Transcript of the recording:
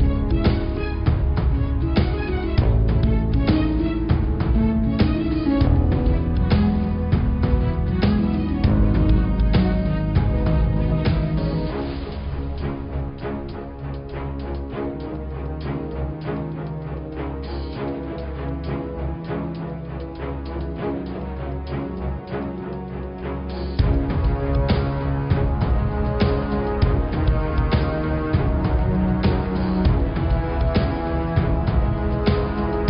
(no speech)